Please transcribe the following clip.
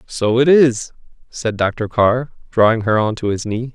"So it is," said Dr. Carr, drawing her onto his knee.